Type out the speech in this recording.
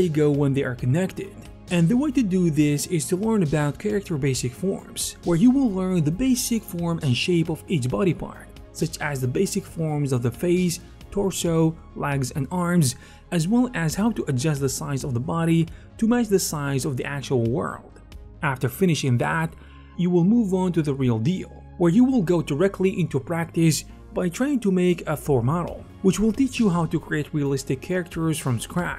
they go when they are connected. And the way to do this is to learn about character basic forms, where you will learn the basic form and shape of each body part, such as the basic forms of the face, torso, legs and arms, as well as how to adjust the size of the body to match the size of the actual world. After finishing that, you will move on to the real deal, where you will go directly into practice by trying to make a Thor model, which will teach you how to create realistic characters from scratch.